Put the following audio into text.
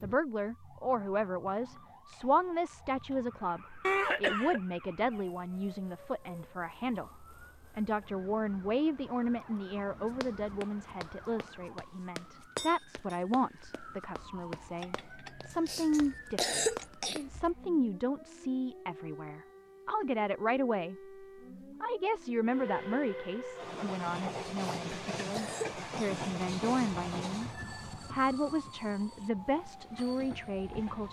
The burglar, or whoever it was, swung this statue as a club. It would make a deadly one using the foot end for a handle. And Dr. Warren waved the ornament in the air over the dead woman's head to illustrate what he meant. "That's what I want," the customer would say. "Something different. Something you don't see everywhere. I'll get at it right away. I guess you remember that Murray case," he went on, as no one in particular. "Harrison Van Doren by name. Had what was termed the best jewelry trade in culture